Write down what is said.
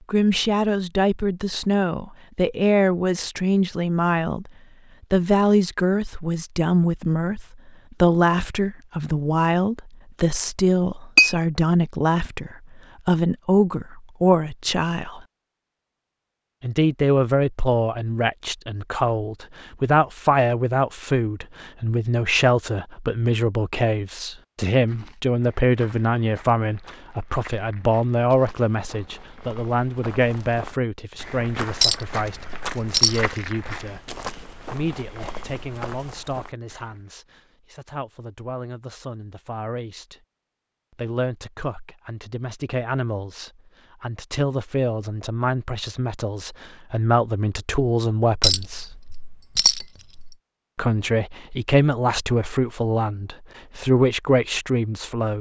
Grim shadows diapered the snow, the air was strangely mild, the valley's girth was dumb with mirth, the laughter of the wild, the still, sardonic laughter of an ogre or a child. Indeed, they were very poor and wretched and cold, without fire, without food, and with no shelter but miserable caves. To him, during the period of the 9-year famine, a prophet had borne the oracular message that the land would again bear fruit if a stranger was sacrificed once a year to Jupiter. Immediately, taking a long stalk in his hands, he set out for the dwelling of the sun in the far east. They learned to cook and to domesticate animals, and to till the fields and to mine precious metals and melt them into tools and weapons. Country, he came at last to a fruitful land, through which great streams flowed.